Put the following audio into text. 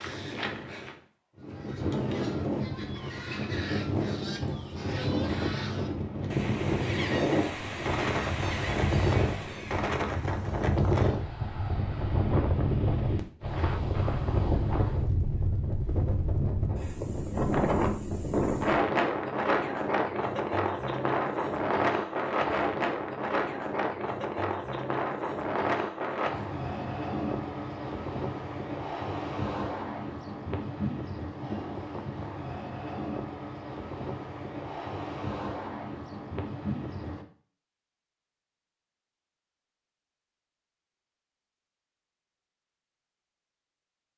(no speech)